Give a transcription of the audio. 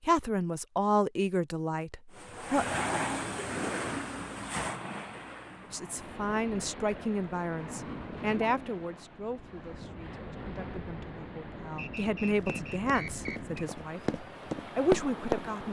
Catherine was all eager delight. Its fine and striking environs, and afterwards drove through those streets which conducted them to the hotel. He had been able to dance, said his wife. I wish we could have gotten